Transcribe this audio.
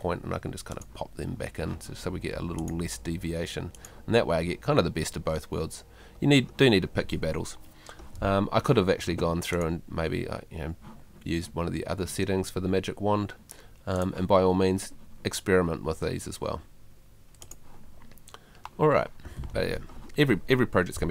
point, and I can just kind of pop them back in so we get a little less deviation, and that way I get kind of the best of both worlds. You do need to pick your battles. I could have actually gone through and maybe used one of the other settings for the magic wand, and by all means experiment with these as well. Alright, but yeah, every project's going to